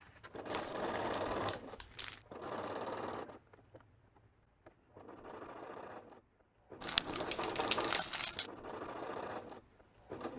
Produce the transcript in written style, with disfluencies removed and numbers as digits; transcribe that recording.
(no speech)